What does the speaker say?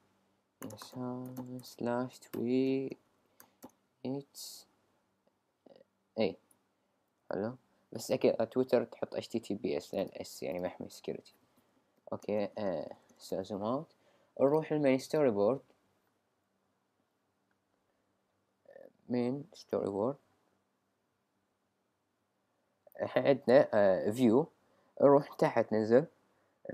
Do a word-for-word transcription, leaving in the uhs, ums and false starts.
slash tweets اي حلو، بس اكيد تويتر تحط اتش تي تي بي اس لان اس يعني محمي سكيورتي. اوكي آه زوم اوت، نروح المين ستوري بورد. مين ستوري بورد الحين عندنا فيو، نروح تحت ننزل